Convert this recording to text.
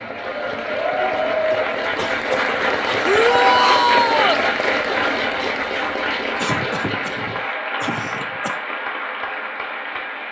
(no speech)